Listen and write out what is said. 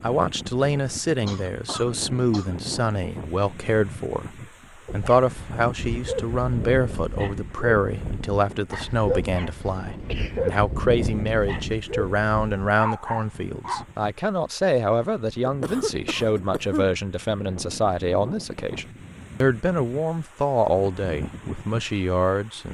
I watched Lena sitting there so smooth and sunny and well cared for, and thought of how she used to run barefoot over the prairie until after the snow began to fly, and how Crazy Mary chased her round and round the cornfields. I cannot say, however, that young Vincy showed much aversion to feminine society on this occasion. There had been a warm thaw all day, with mushy yards and